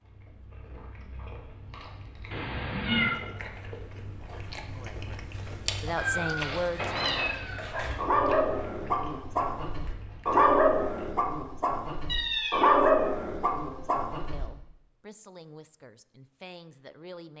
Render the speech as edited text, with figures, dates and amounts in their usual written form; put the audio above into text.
Whatever. Without saying a word to Bill, bristling whiskers and fangs that really made